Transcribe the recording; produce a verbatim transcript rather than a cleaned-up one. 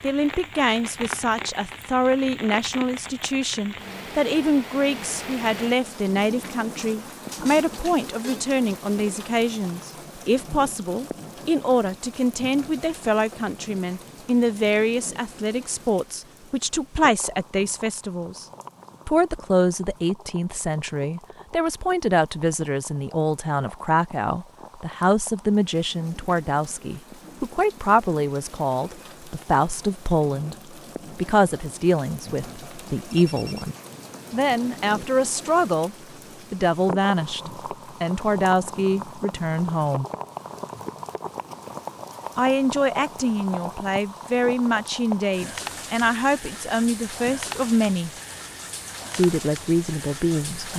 The Olympic Games was such a thoroughly national institution that even Greeks who had left their native country made a point of returning on these occasions, if possible, in order to contend with their fellow countrymen in the various athletic sports which took place at these festivals. Toward the close of the eighteenth century, there was pointed out to visitors in the old town of Krakow the house of the magician Twardowski, who quite properly was called the Faust of Poland, because of his dealings with the evil one. Then, after a struggle, the devil vanished, and Twardowski returned home. I enjoy acting in your play very much indeed, and I hope it's only the first of many. Treated like reasonable beings,